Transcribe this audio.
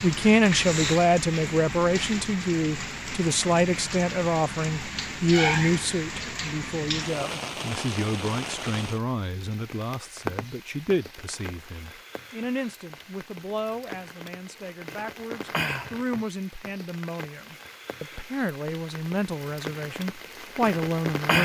We can and shall be glad to make reparation to you to the slight extent of offering you a new suit before you go. Mrs. Yeobright strained her eyes and at last said that she did perceive him. In an instant, with a blow, as the man staggered backwards, the room was in pandemonium. Apparently it was a mental reservation, quite alone in the room.